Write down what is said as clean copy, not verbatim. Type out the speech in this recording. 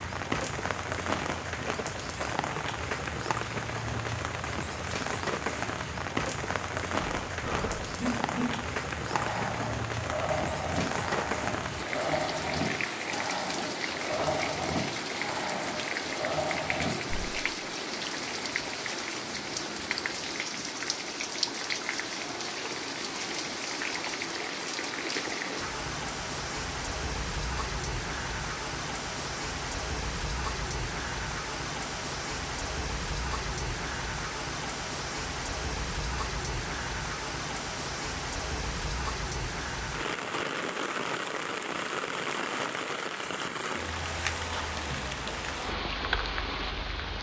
(no speech)